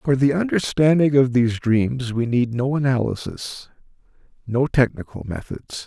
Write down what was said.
For the understanding of these dreams, we need no analysis, no technical methods.